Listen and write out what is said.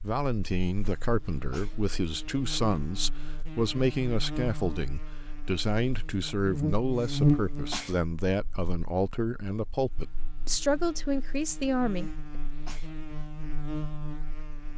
Valentin the carpenter, with his 2 sons, was making a scaffolding designed to serve no less a purpose than that of an altar and a pulpit. Struggled to increase the army.